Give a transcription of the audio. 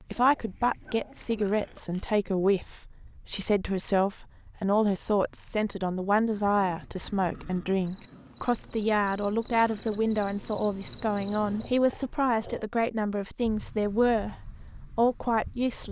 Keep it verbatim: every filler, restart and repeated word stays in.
"If I could but get cigarettes and take a whiff," she said to herself, and all her thoughts centred on the one desire to smoke and drink. Crossed the yard or looked out of the window and saw all this going on, he was surprised at the great number of things there were, all quite useless.